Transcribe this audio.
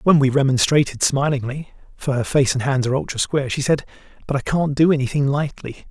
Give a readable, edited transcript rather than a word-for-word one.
When we remonstrated smilingly, for her face and hands are ultra square, she said, "But I can't do anything lightly.